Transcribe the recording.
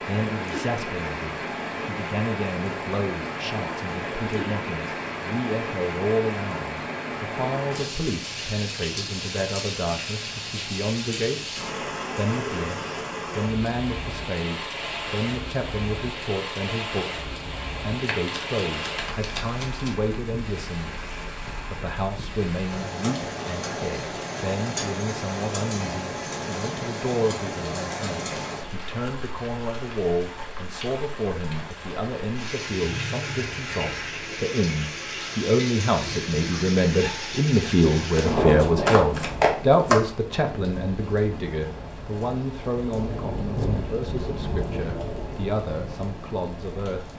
Then, exasperated, he began again with blows, shouts, and repeated knockings re-echoed all around. The files of police penetrated into that other darkness which was beyond the gate, then the peer, then the man with the spade, then the chaplain with his torch and his book, and the gates closed. At times he waited and listened, but the house remained mute and dead. Then, feeling somewhat uneasy, he went to the door of the inn and knocked. He turned the corner of the wall, and saw before him, at the other end of the field, some distance off, the inn, the only house, it may be remembered, in the field where the fair was held. Doubtless the chaplain and the grave-digger, the one throwing on the coffin some verses of Scripture, the other some clods of earth,